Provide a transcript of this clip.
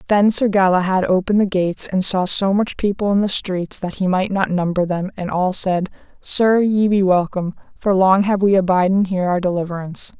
Then Sir Galahad opened the gates, and saw so much people in the streets that he might not number them, and all said, Sir, ye be welcome, for long have we abiden here our deliverance.